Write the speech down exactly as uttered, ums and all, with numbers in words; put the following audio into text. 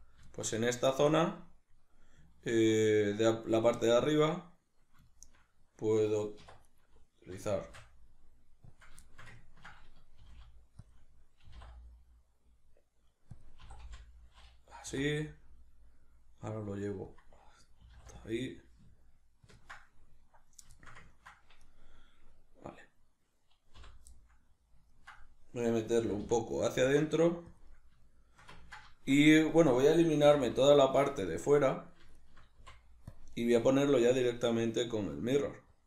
Pues en esta zona eh, de la parte de arriba puedo utilizar así. Ahora lo llevo hasta ahí. Vale. Voy a meterlo un poco hacia adentro. Y bueno, voy a eliminarme toda la parte de fuera. Y voy a ponerlo ya directamente con el mirror.